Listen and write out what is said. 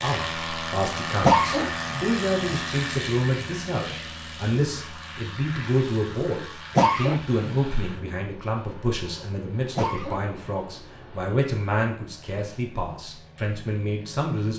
asked the cows. "Those are the streets that roam at this hour. Unless it be to go to a ball." He came to an opening behind a clump of bushes and in the midst of a pile of rocks by which a man could scarcely pass. The Frenchman made some resistance